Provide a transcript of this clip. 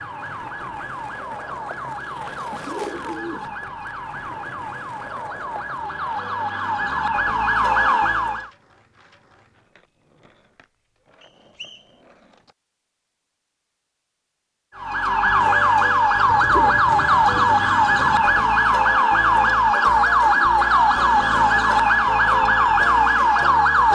(no speech)